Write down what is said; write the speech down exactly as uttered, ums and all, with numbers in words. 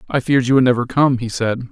"I feared you would never come," he said.